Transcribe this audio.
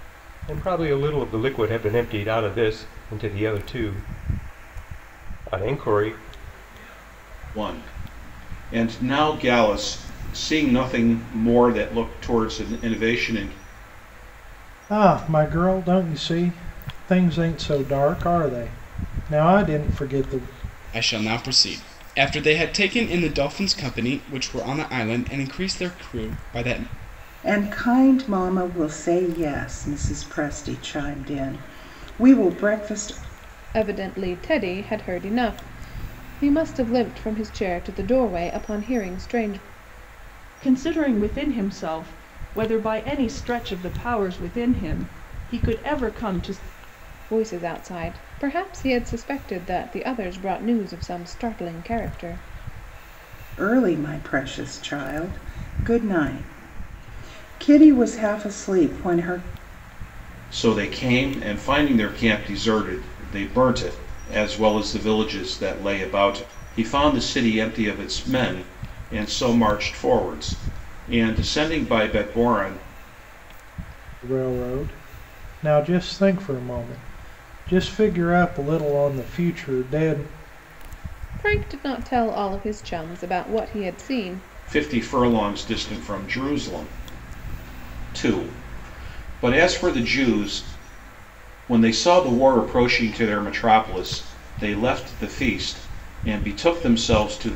And probably a little of the liquid had been emptied out of this into the other tube. On inquiry. 1. And now Gallus, seeing nothing more that looked towards an innovation in... Ah, my girl, don't you see? Things ain't so dark, are they? Now I didn't forget the... I shall now proceed. After they had taken in the Dolphin's company, which were on the island, and increased their crew by that... And kind Mama will say yes, Mrs. Presty chimed in. We will breakfast... Evidently Teddy had heard enough. He must have limped from his chair to the doorway upon hearing strange... Considering within himself whether by any stretch of the powers within him he could ever come to... Voices outside. Perhaps he had suspected that the others brought news of some startling character. Early, my precious child. Good night. Kitty was half asleep when her... So they came, and finding their camp deserted, they burnt it, as well as the villages that lay about it. He found the city empty of its men, and so marched forwards. And descending by Betboran... Railroad. Now just think for a moment. Just figure up a little on the future dead... Frank did not tell all of his chums about what he had seen. 50 furlongs distant from Jerusalem. 2. But as for the Jews, when they saw the war approaching to their metropolis, they left the feast, and betook themselves to